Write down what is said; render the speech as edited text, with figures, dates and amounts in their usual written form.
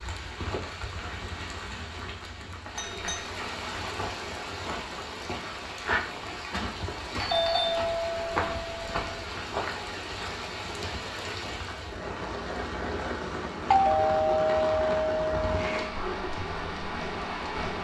(no speech)